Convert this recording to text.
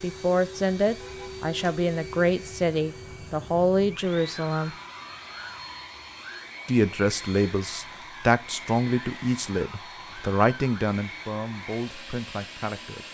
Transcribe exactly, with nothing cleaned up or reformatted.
before it's ended, I shall be in the great city, the holy Jerusalem. He addressed labels tacked strongly to each lid, the writing done in firm, bold print-like characters.